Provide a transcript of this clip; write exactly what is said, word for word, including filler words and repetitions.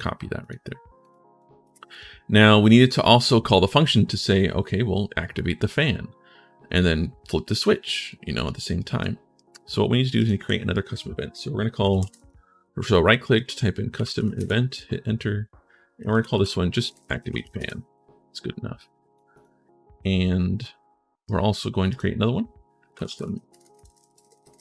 copy that right there. Now we needed to also call the function to say, okay, well, activate the fan and then flip the switch, you know, at the same time. So what we need to do is we need to create another custom event. So we're going to call, so right click to type in custom event, hit enter, and we're going to call this one just activate fan. It's good enough. And we're also going to create another one, custom